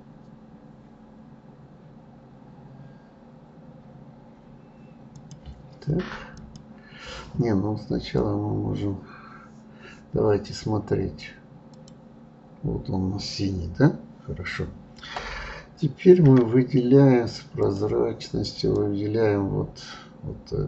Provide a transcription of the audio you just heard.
Так. Не, ну сначала мы можем... Давайте смотреть. Вот он у нас синий, да? Хорошо. Теперь мы выделяем с прозрачностью, выделяем вот это.